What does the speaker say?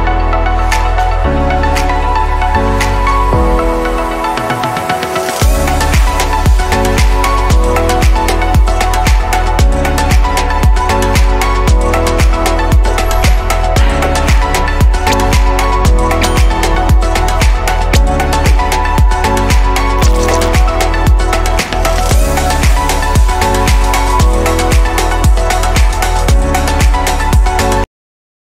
(no speech)